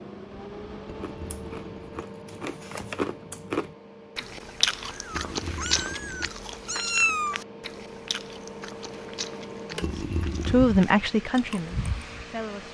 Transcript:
Two of them actually countrymen.